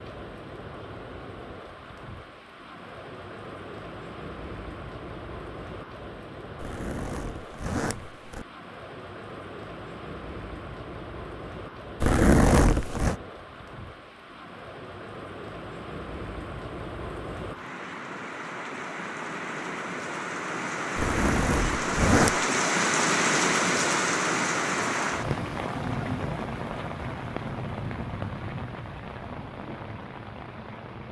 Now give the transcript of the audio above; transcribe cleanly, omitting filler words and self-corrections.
(no speech)